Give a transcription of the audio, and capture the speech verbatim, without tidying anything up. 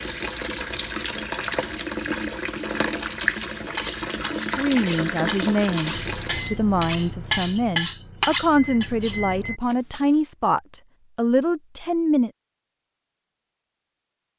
Screamed out his name to the minds of some men. A concentrated light upon a tiny spot, a little ten minute